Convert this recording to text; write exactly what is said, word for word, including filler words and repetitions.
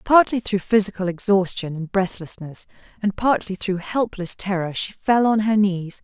Partly through physical exhaustion and breathlessness, and partly through helpless terror, she fell on her knees,